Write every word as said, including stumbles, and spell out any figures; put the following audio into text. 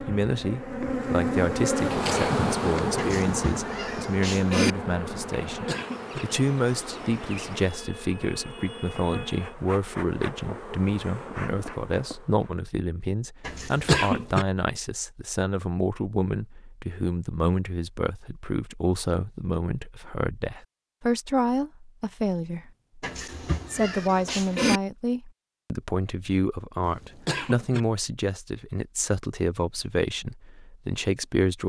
Humility, like the artistic acceptance or experiences, is merely a mode of manifestation. The two most deeply suggestive figures of Greek mythology were for religion Demeter, an earth goddess, not one of the Olympians, and for art Dionysus, the son of a mortal woman to whom the moment of his birth had proved also the moment of her death. First trial, a failure, said the wise woman quietly. The point of view of art, nothing more suggestive in its subtlety of observation than Shakespeare's